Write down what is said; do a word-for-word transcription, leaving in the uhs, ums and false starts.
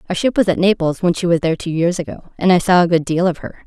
Our ship was at Naples when she was there two years ago, and I saw a good deal of her.